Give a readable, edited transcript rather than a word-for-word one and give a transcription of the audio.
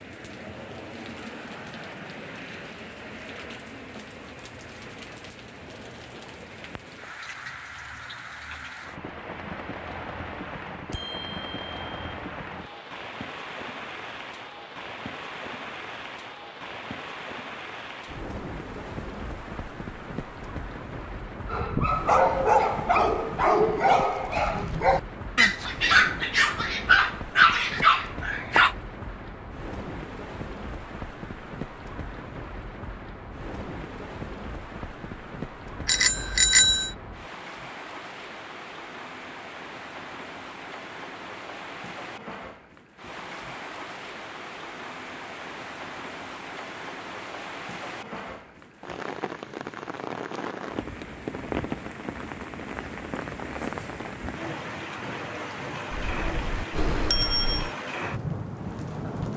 (no speech)